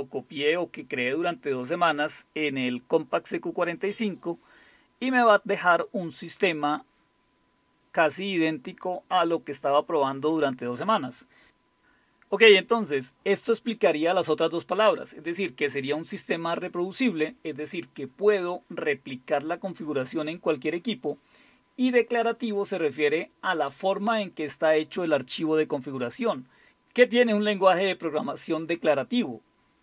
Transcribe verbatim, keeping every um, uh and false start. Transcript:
copié o que creé durante dos semanas en el Compaq C Q cuarenta y cinco y me va a dejar un sistema casi idéntico a lo que estaba probando durante dos semanas. Ok, entonces, esto explicaría las otras dos palabras, es decir, que sería un sistema reproducible, es decir, que puedo replicar la configuración en cualquier equipo, y declarativo se refiere a la forma en que está hecho el archivo de configuración, que tiene un lenguaje de programación declarativo.